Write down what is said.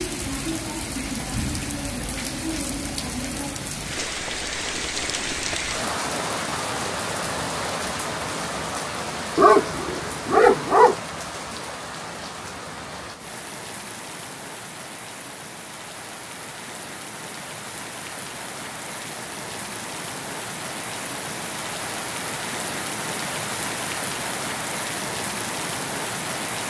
(no speech)